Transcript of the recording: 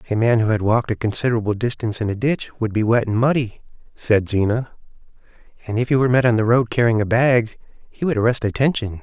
"A man who had walked a considerable distance in a ditch would be wet and muddy," said Zena. "And if he were met on the road carrying a bag, he would arrest attention."